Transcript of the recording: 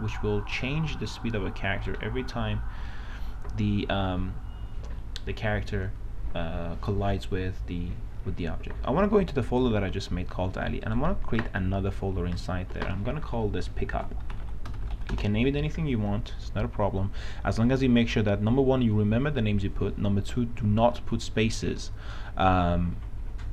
which will change the speed of a character every time the character collides with the object. I want to go into the folder that I just made called Ali, and I'm going to create another folder inside there. I'm going to call this pickup. You can name it anything you want, it's not a problem, as long as you make sure that number one, you remember the names you put, number two, do not put spaces,